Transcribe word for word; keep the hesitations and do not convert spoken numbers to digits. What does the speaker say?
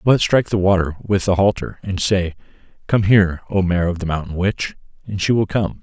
but strike the water with the halter, and say, Come here, O mare of the mountain witch, and she will come.